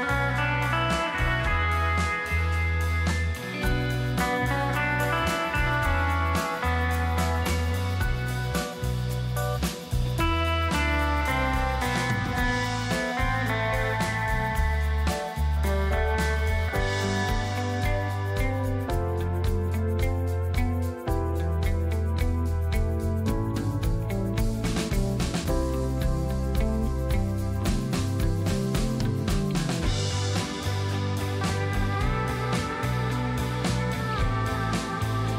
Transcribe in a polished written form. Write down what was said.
(no speech)